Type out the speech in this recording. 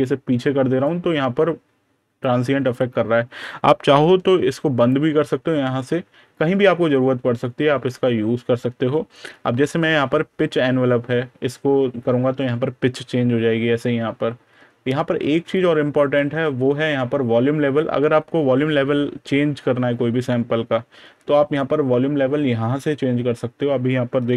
इसे पीछे कर दे रहा हूँ तो यहाँ पर ट्रांसिएंट इफेक्ट कर रहा है। आप चाहो तो इसको बंद भी कर सकते हो, यहाँ से कहीं भी आपको ज़रूरत पड़ सकती है आप इसका यूज़ कर सकते हो। अब जैसे मैं यहाँ पर पिच एनवेलप है इसको करूँगा तो यहाँ पर पिच चेंज हो जाएगी। ऐसे ही यहाँ पर एक चीज़ और इम्पॉर्टेंट है, वो है यहाँ पर वॉल्यूम लेवल। अगर आपको वॉल्यूम लेवल चेंज करना है कोई भी सैंपल का तो आप यहाँ पर वॉल्यूम लेवल यहाँ से चेंज कर सकते हो। अभी यहाँ पर